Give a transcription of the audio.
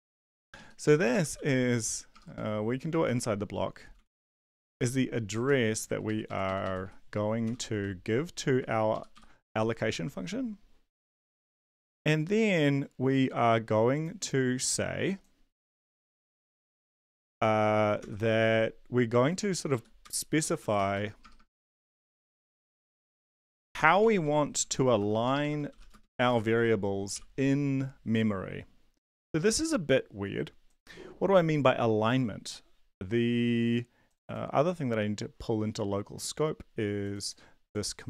So this is, we can do it inside the block, is the address that we are going to give to our allocation function. And then we are going to say that we're going to sort of specify how we want to align our variables in memory. So this is a bit weird. What do I mean by alignment? The other thing that I need to pull into local scope is this